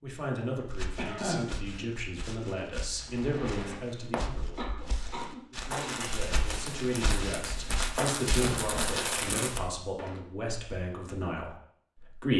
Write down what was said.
We find another proof of the descent of the Egyptians from Atlantis in their belief as to the Upper World. Situated to the west, as the Big Rock Lake made it possible on the west bank of the Nile. Greece